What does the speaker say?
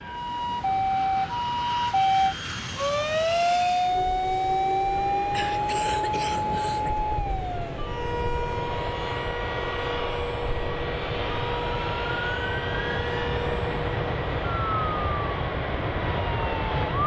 (no speech)